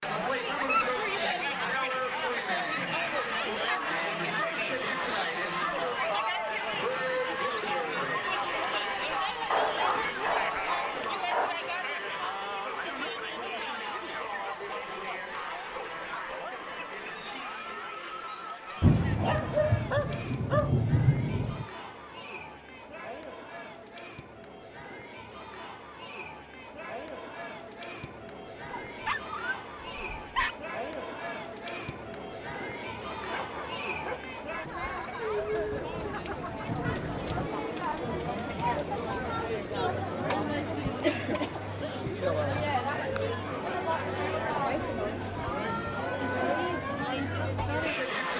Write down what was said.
(no speech)